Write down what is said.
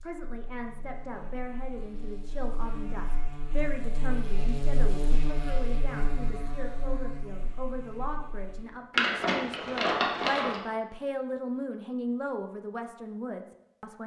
Presently Anne stepped out bareheaded into the chill autumn dusk. Very determinedly and steadily she took her way down through the sere clover field, over the log bridge and up through the spruce grove, lighted by a pale little moon hanging low over the western woods.